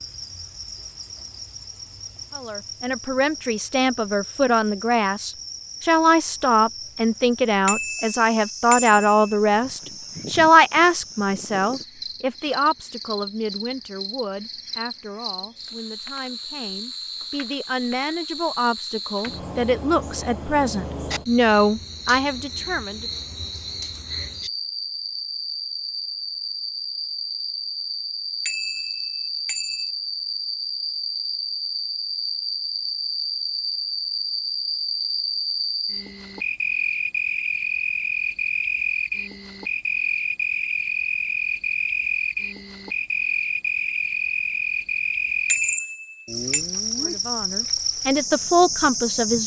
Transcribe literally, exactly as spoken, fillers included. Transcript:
color and a peremptory stamp of her foot on the grass. Shall I stop and think it out as I have thought out all the rest? Shall I ask myself if the obstacle of midwinter would, after all, when the time came, be the unmanageable obstacle that it looks at present? No, I have determined word of honor, and at the full compass of his